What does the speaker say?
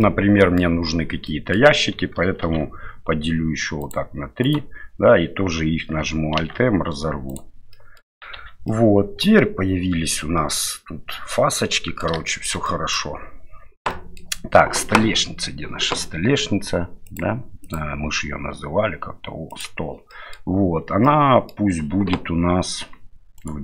Например, мне нужны какие-то ящики, поэтому поделю еще вот так на 3. Да, и тоже их нажму Alt-M, разорву. Вот, теперь появились у нас тут фасочки, короче, все хорошо. Так, столешница, где наша столешница, да? Мы же ее называли как-то, стол. Вот, она пусть будет у нас